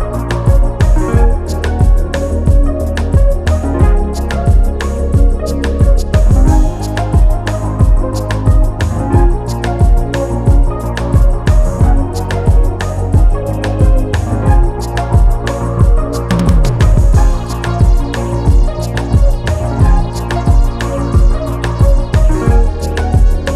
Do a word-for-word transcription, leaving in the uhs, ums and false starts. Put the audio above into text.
(no speech)